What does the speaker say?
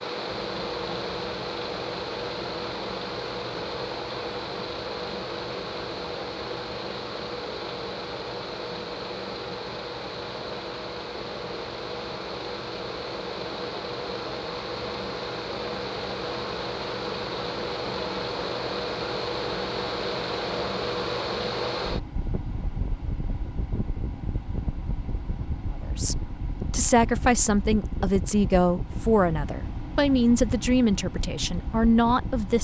To sacrifice something of its ego for another, by means of the dream interpretation, are not of this